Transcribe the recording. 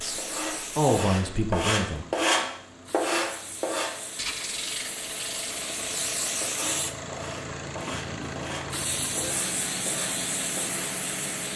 All wise people wear them.